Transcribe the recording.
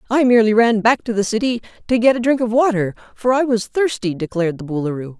I merely ran back to the city to get a drink of water, for I was thirsty," declared the Boolooroo.